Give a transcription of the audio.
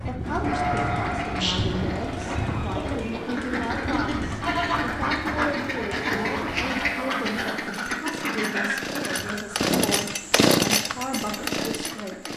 The published podcast of Naughty Nerds, following Thinking Out Loud,